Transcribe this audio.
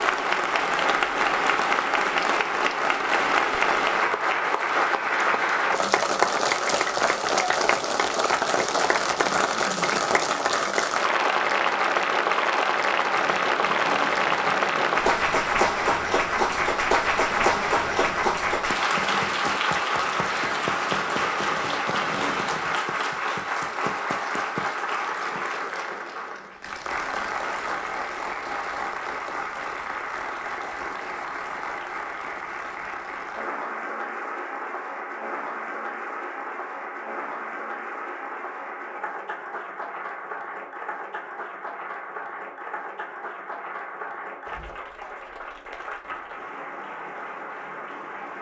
(no speech)